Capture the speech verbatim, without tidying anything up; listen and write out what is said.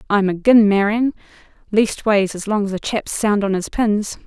I'm a gin Marion, leastways as long as the chap's sound on his pins.